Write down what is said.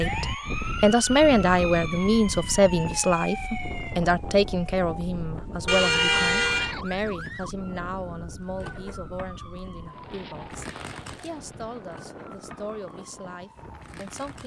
And as Mary and I were the means of saving his life, and are taking care of him as well as we can, Mary has him now on a small piece of orange rind in a pillbox. He has told us the story of his life and something